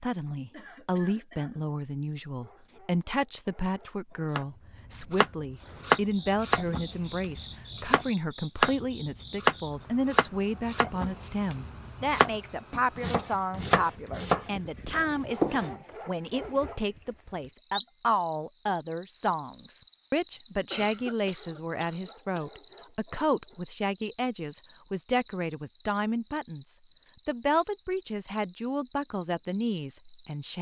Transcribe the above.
Suddenly, a leaf bent lower than usual, and touched the Patchwork Girl. Swiftly, it enveloped her in its embrace, covering her completely in its thick folds, and then it swayed back upon its stem. That makes a popular song popular, and the time is coming when it will take the place of all other songs. Rich but shaggy laces were at his throat. A coat with shaggy edges was decorated with diamond buttons. The velvet breeches had jeweled buckles at the knees, and